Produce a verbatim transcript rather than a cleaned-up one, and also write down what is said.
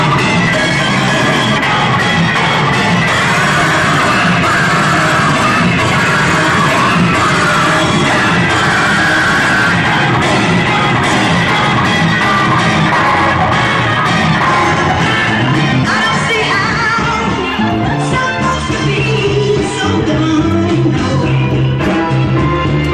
(no speech)